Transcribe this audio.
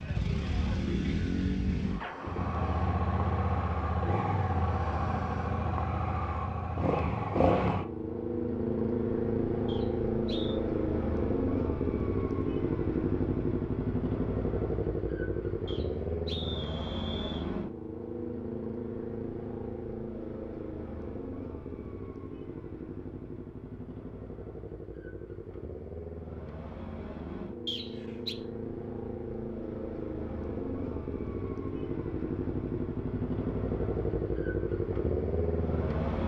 (no speech)